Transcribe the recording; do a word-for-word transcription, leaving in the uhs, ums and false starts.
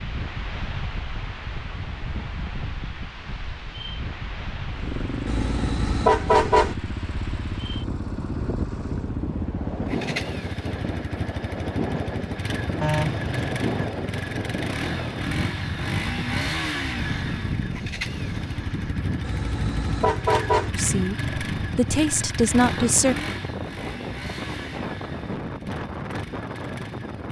See, the taste does not discern.